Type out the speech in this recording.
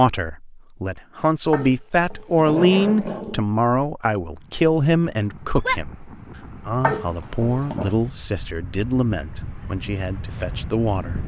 water. Let Hansel be fat or lean, tomorrow I will kill him and cook him. Ah, how the poor little sister did lament when she had to fetch the water.